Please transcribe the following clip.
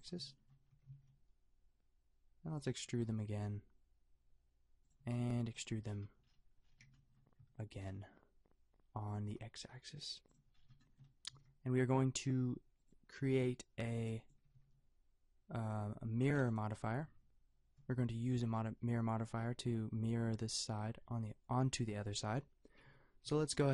axis. Now let's extrude them again. And extrude them again on the x-axis. And we are going to create a mirror modifier. We're going to use a mirror modifier to mirror this side onto the other side. So let's go